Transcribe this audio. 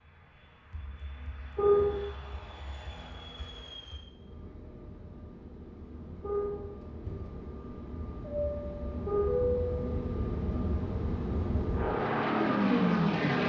(no speech)